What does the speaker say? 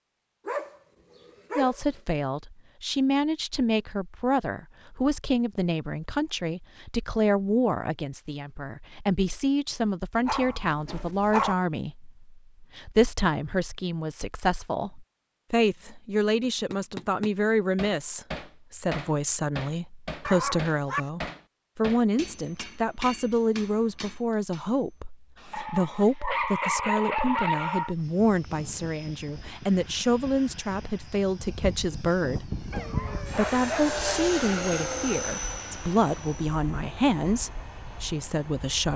When everything else had failed, she managed to make her brother, who was king of the neighboring country, declare war against the emperor and besiege some of the frontier towns with a large army. This time her scheme was successful. "Faith, your ladyship must have thought me very remiss," said a voice suddenly, close to her elbow. For one instant that possibility rose before as a hope. The hope that the Scarlet Pimpernel had been warned by Sir Andrew, and that Chauvelin's trap had failed to catch his bird. But that hope soon gave way to fear. "Its blood will be on my hands," she said with a shudder.